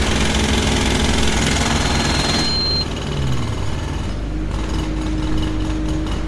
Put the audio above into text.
(no speech)